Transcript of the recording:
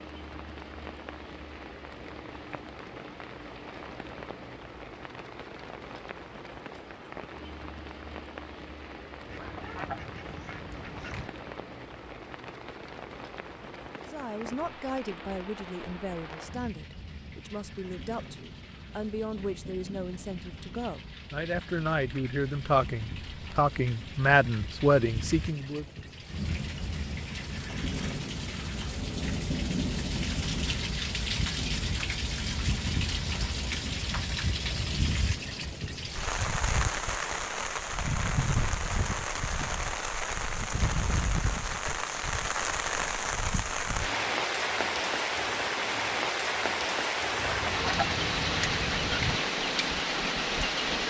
Desire is not guided by a rigidly invariable standard, which must be lived up to, and beyond which there is no incentive to go. Night after night he would hear them talking, maddened, sweating, seeking oblivion.